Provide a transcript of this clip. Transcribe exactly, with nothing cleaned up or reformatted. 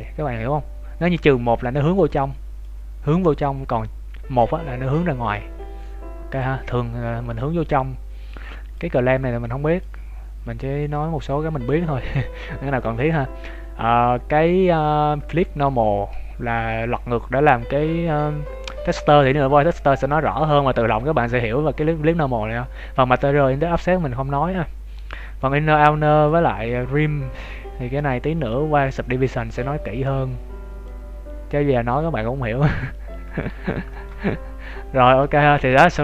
các bạn hiểu không? Nó như trừ một là nó hướng vô trong, hướng vô trong, còn một là nó hướng ra ngoài. Ok ha, thường mình hướng vô trong. Cái claim này là mình không biết, mình chỉ nói một số cái mình biết thôi. Cái nào cần thiết ha. À, cái uh, flip normal là lật ngược để làm cái uh, tester, thì nếu mà tester sẽ nói rõ hơn và tự động các bạn sẽ hiểu về cái flip normal này. Phần material index offset mình không nói ha. Phần inner outer với lại rim thì cái này tí nữa qua subdivision sẽ nói kỹ hơn, chứ giờ nói các bạn cũng không hiểu. Rồi ok, thì đó